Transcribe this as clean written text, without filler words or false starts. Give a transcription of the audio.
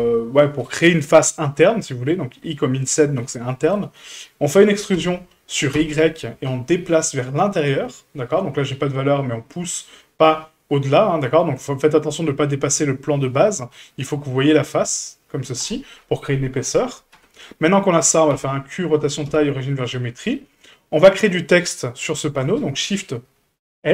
pour créer une face interne, si vous voulez, donc I comme inset, donc c'est interne. On fait une extrusion sur Y et on déplace vers l'intérieur, d'accord? Donc là, j'ai pas de valeur, mais on pousse pas au-delà, hein, d'accord? Donc faites attention de ne pas dépasser le plan de base. Il faut que vous voyez la face, comme ceci, pour créer une épaisseur. Maintenant qu'on a ça, on va faire un Q, rotation taille, origine vers géométrie. On va créer du texte sur ce panneau, donc Shift